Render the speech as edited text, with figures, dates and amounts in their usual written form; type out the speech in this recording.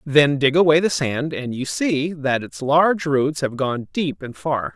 Then dig away the sand and you see that its large roots have gone deep and far.